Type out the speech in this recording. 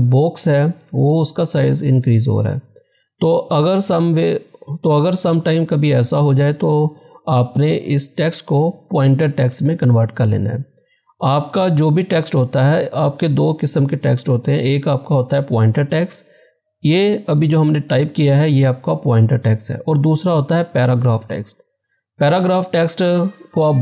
Box है वो उसका साइज़ इंक्रीज़ हो रहा है। तो अगर सम टाइम कभी ऐसा हो जाए तो आपने इस टेक्स्ट को पॉइंटर टेक्स्ट में कन्वर्ट कर लेना है। आपका जो भी टेक्स्ट होता है, आपके दो किस्म के टेक्स्ट होते हैं, एक आपका होता है पॉइंटर टेक्स्ट, ये अभी जो हमने टाइप किया है ये आपका पॉइंटर टेक्स्ट है, और दूसरा होता है पैराग्राफ टेक्स्ट। पैराग्राफ टेक्स्ट को आप